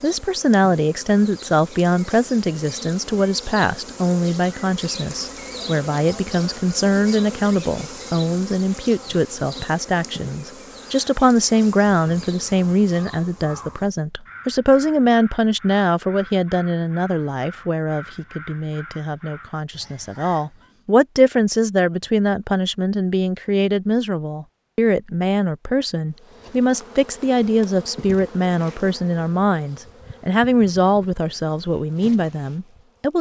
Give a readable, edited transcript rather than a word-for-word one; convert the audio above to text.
This personality extends itself beyond present existence to what is past only by consciousness, whereby it becomes concerned and accountable, owns and imputes to itself past actions, just upon the same ground and for the same reason as it does the present. For supposing a man punished now for what he had done in another life, whereof he could be made to have no consciousness at all, what difference is there between that punishment and being created miserable? Spirit, man, or person, we must fix the ideas of spirit, man, or person in our minds, and having resolved with ourselves what we mean by them,